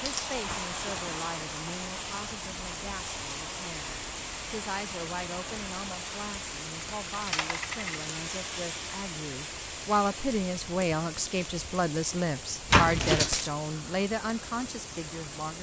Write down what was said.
His face in the silver light of the moon was positively ghastly with terror. His eyes were wide open and almost glassy, and his whole body was trembling as if with ague, while a piteous wail escaped his bloodless lips. Hard dead of stone lay the unconscious figure of Margaret